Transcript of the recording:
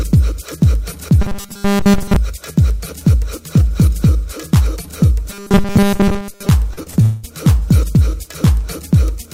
(no speech)